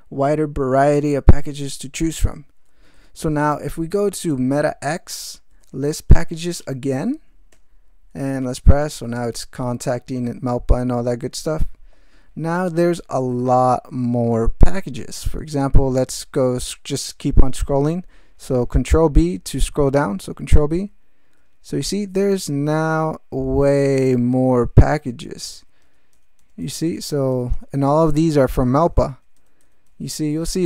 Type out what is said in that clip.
wider variety of packages to choose from. So now if we go to MetaX, list packages again, and let's press, so now it's contacting Melpa and all that good stuff. Now there's a lot more packages. For example, let's go just keep on scrolling. So Control B to scroll down, so Control B. So you see there's now way more packages. You see, so, and all of these are from Melpa. You'll see